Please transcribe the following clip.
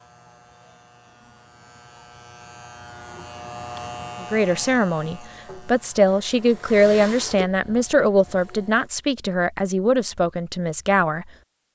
greater ceremony, but still she could clearly understand that Mr. Oglethorpe did not speak to her as he would have spoken to Miss Gower.